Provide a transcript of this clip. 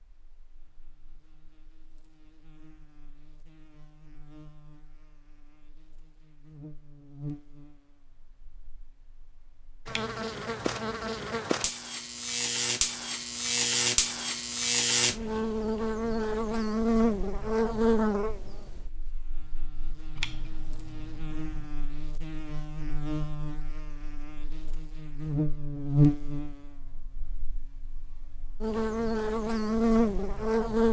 (no speech)